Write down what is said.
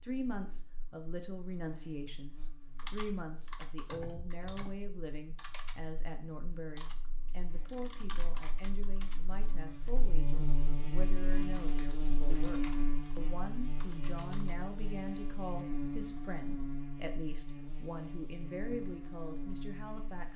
3 months of little renunciations, 3 months of the old narrow way of living as at Norton Bury, and the poor people at Enderley might have full wages whether or no there was full work. The one whom John now began to call his friend, at least one who invariably called Mr. Halifax